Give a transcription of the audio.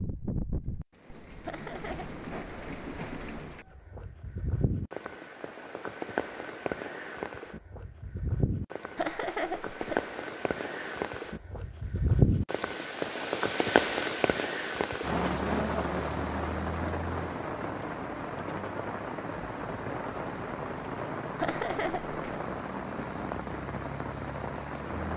(no speech)